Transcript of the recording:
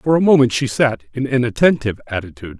For a moment she sat in an attentive attitude.